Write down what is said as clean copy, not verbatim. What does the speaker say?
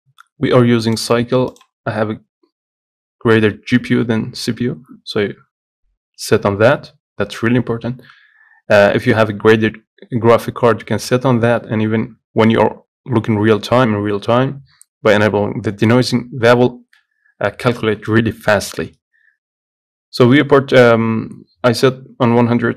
we are using cycle. I have a greater GPU than CPU, so I set on that. That's really important. If you have a greater graphic card, you can set on that, and even when you're looking in real time, by enabling the denoising, that will calculate really fastly. So viewport, I set on 100